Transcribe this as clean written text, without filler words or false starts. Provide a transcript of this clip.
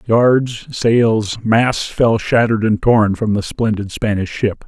Yards, sails, masts fell shattered and torn from the splendid Spanish ship.